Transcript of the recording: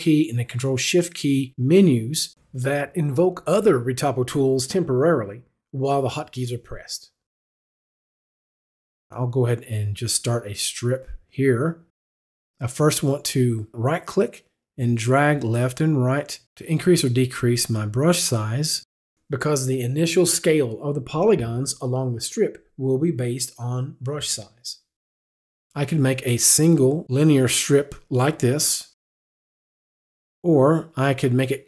key and the Control-Shift-key menus that invoke other Retopo tools temporarily while the hotkeys are pressed. I'll go ahead and just start a strip here. I first want to right-click and drag left and right to increase or decrease my brush size, because the initial scale of the polygons along the strip will be based on brush size. I can make a single linear strip like this, or I could make it